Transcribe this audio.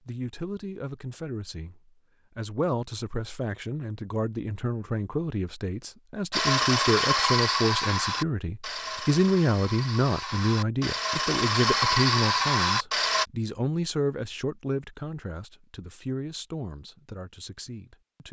The utility of a confederacy, as well to suppress faction and to guard the internal tranquillity of states as to increase their external force and security, is in reality not a new idea. If they exhibit occasional charms, these only serve as short-lived contrast to the furious storms that are to succeed.